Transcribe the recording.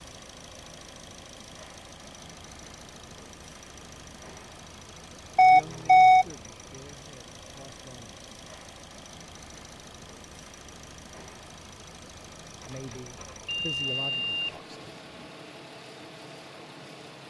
Maybe physiological.